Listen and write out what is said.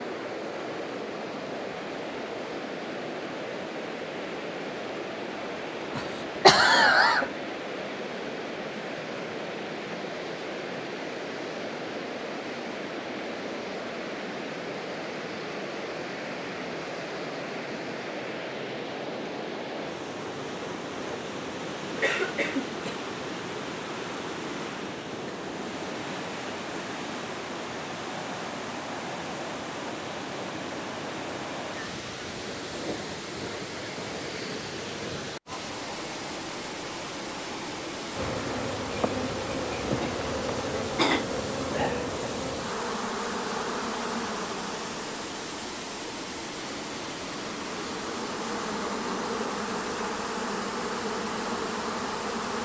(no speech)